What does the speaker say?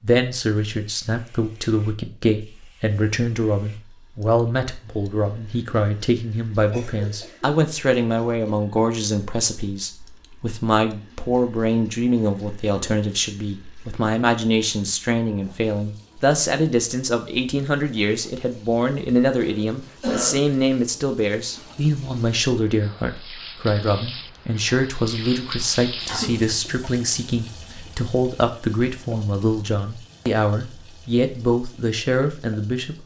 Then Sir Richard snapped to the wicket gate and returned to Robin. "Well met, bold Robin," he cried, taking him by both hands. I went threading my way among gorges and precipices, with my poor brain dreaming of what the alternative should be, with my imagination straining and failing. Thus, at a distance of 1800 years, it had borne, in another idiom, the same name it still bears. "Lean upon my shoulder, dear heart," cried Robin, and sure 'twas a ludicrous sight to see this stripling seeking to hold up the great form of Little John. The hour, yet both the sheriff and the bishop